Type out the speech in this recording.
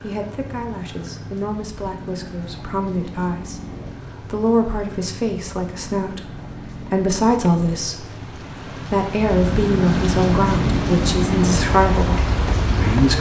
He had thick eyelashes, enormous black whiskers, prominent eyes, the lower part of his face like a snout, and besides all this, that air of being on his own ground, which is indescribable.